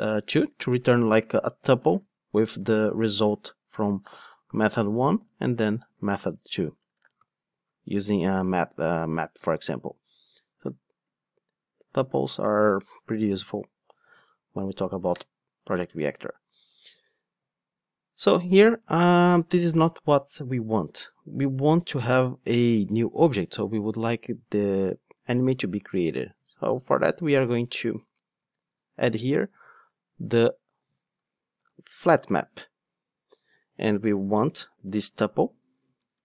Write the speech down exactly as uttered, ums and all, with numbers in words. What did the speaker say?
uh, two to return like a, a tuple with the result from method one and then method two, using a map uh, map for example. So tuples are pretty useful when we talk about Project Reactor. So here, um, this is not what we want. We want to have a new object, so we would like the anime to be created. So for that, we are going to add here the flat map, and we want this tuple